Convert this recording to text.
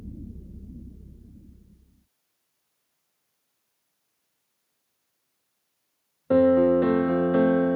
(no speech)